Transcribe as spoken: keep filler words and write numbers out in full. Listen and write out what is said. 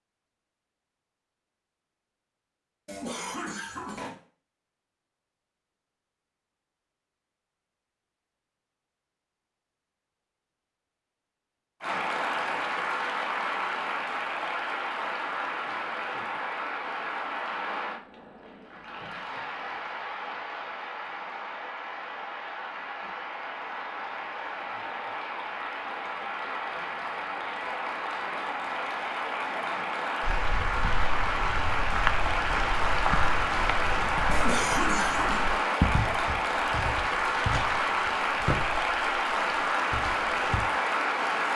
(no speech)